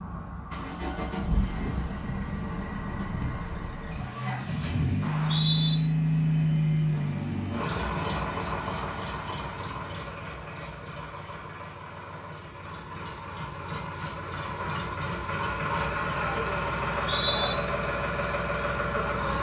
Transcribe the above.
(no speech)